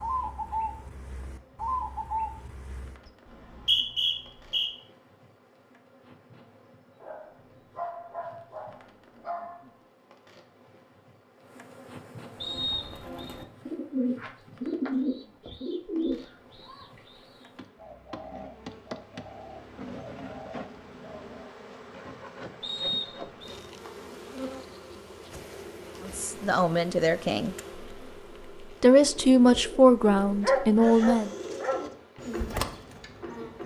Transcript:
The omen to their king. There is too much foreground in all men.